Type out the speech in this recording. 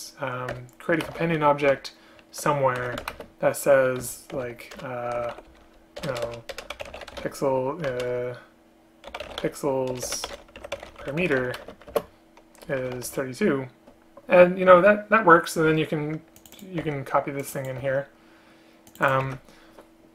create a companion object somewhere that says like pixels per meter is 32, and that works. And then you can copy this thing in here.